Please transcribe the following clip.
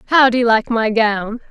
How do you like my gown?